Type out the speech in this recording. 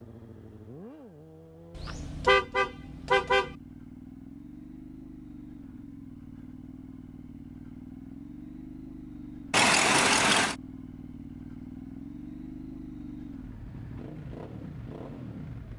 (no speech)